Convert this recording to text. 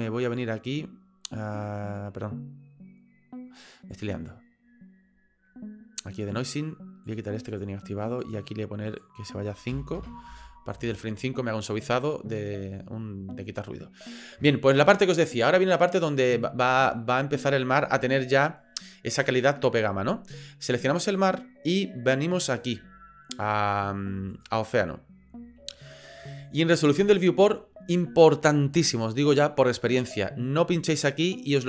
Me voy a venir aquí. Perdón. Me estoy liando. Aquí de Noising. Voy a quitar este que tenía activado. Y aquí le voy a poner que se vaya a 5. A partir del frame 5 me hago un suavizado de quitar ruido. Bien, pues la parte que os decía. Ahora viene la parte donde va a empezar el mar a tener ya esa calidad tope gama, ¿no? Seleccionamos el mar y venimos aquí a océano. Y en resolución del viewport, importantísimo, os digo ya por experiencia, no pinchéis aquí y os lo